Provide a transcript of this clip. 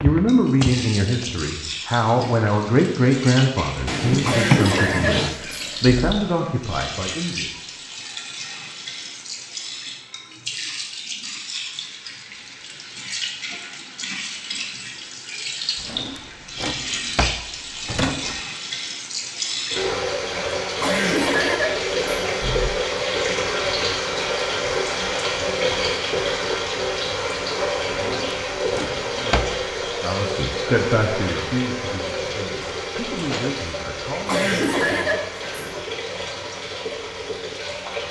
You remember reading in your history how, when our great-great-grandfathers came to this country, they found it occupied by Indians. Step back to your feet. People who listen are calling.